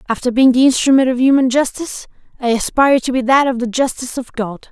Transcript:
After being the instrument of human justice, I aspire to be that of the justice of God.